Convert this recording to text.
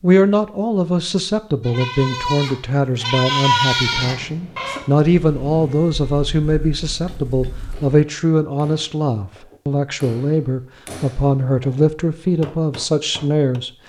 We are not all of us susceptible of being torn to tatters by an unhappy passion, not even all those of us who may be susceptible of a true and honest love. Intellectual labor upon her to lift her feet above such snares